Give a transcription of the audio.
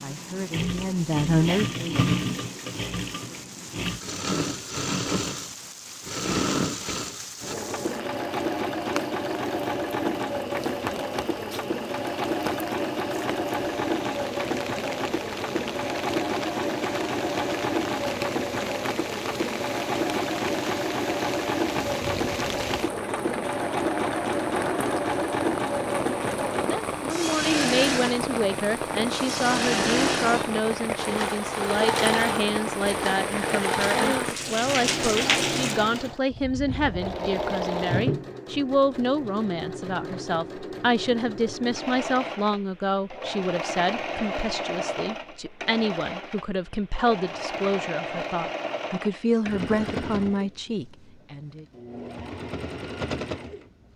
I heard again that unearthly. And she saw her blue sharp nose and chin against the light, and her hands like that in front of her, and, well, I suppose she'd gone to play hymns in heaven, dear Cousin Mary. She wove no romance about herself. I should have dismissed myself long ago, she would have said, tempestuously, to anyone who could have compelled the disclosure of her thought. I could feel her breath upon my cheek, and it...